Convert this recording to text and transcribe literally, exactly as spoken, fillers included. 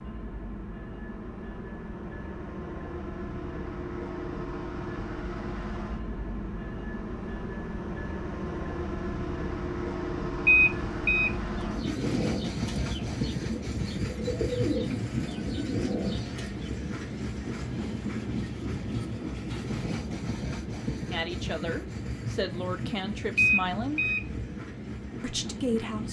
At each other, said Lord Cantrip, smiling. Arched gatehouse